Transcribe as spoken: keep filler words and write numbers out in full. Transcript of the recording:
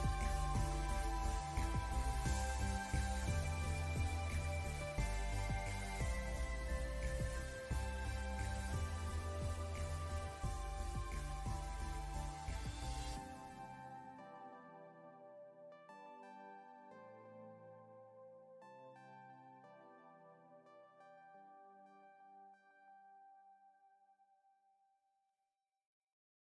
(no speech)